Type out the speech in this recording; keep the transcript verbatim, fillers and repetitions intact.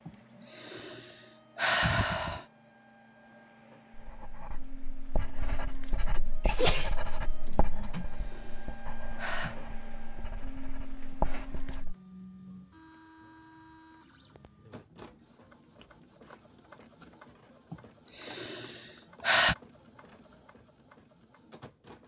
(no speech)